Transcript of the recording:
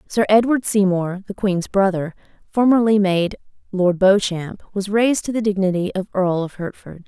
Sir Edward Seymour, the Queen's brother, formerly made Lord Beauchamp, was raised to the dignity of Earl of Hertford.